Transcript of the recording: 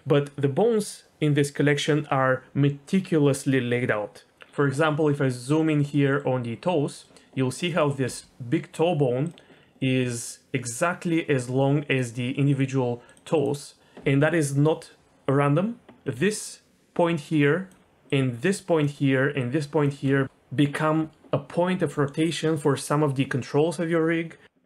But the bones in this collection are meticulously laid out. For example, if I zoom in here on the toes, you'll see how this big toe bone is exactly as long as the individual toes, and that is not random. This point here, and this point here, and this point here become a point of rotation for some of the controls of your rig.